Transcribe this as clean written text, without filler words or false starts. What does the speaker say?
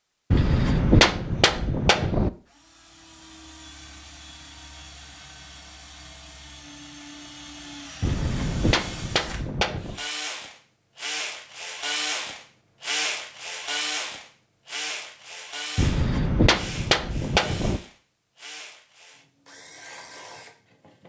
(no speech)